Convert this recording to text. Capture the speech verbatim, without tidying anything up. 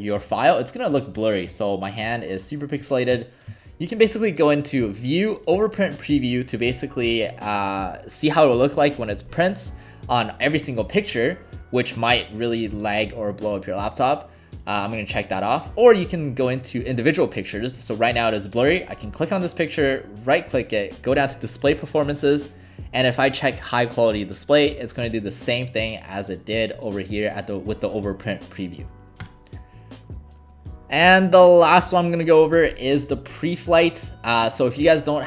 your file, it's gonna look blurry. So my hand is super pixelated. You can basically go into view, overprint preview to basically uh, see how it will look like when it's prints on every single picture, which might really lag or blow up your laptop. Uh, I'm gonna check that off. Or you can go into individual pictures. So right now it is blurry. I can click on this picture, right click it, go down to display performances. And if I check high quality display, it's gonna do the same thing as it did over here at the with the overprint preview. And the last one I'm gonna go over is the pre-flight. Uh, so if you guys don't